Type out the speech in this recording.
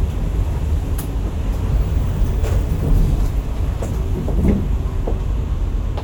(no speech)